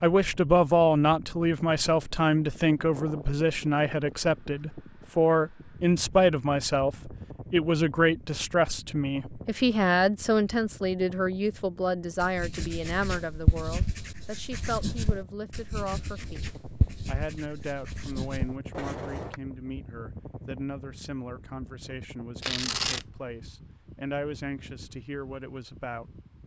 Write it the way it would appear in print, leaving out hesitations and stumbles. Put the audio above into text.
I wished above all not to leave myself time to think over the position I had accepted, for, in spite of myself, it was a great distress to me. If he had, so intensely did her youthful blood desire to be enamored of the world, that she felt he would have lifted her off her feet. I had no doubt from the way in which Marguerite came to meet her that another similar conversation was going to take place, and I was anxious to hear what it was about.